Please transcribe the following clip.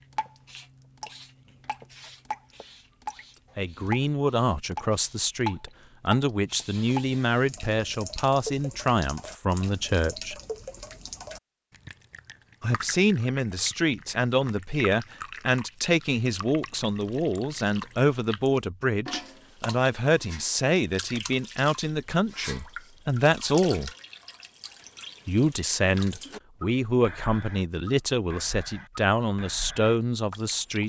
A greenwood arch across the street, under which the newly married pair shall pass in triumph from the church. I have seen him in the street and on the pier, and taking his walks on the walls and over the Border Bridge, and I've heard him say that he'd been out in the country, and that's all. You descend. We who accompany the litter will set it down on the stones of the street